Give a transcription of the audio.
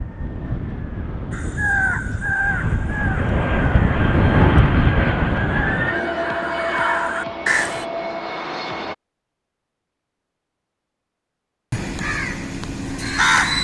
(no speech)